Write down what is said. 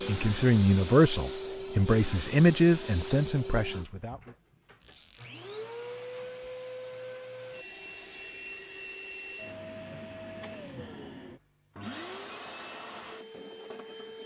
in considering the universal, embraces images and sense impressions without